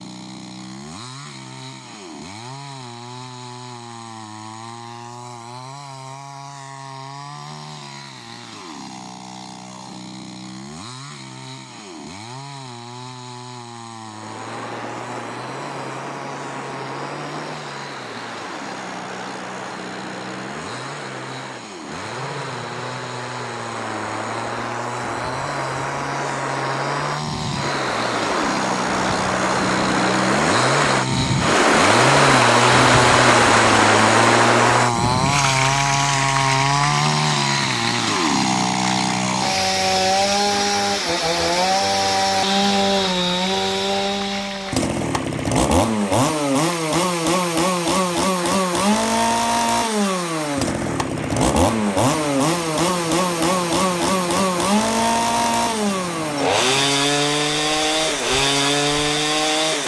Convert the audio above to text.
(no speech)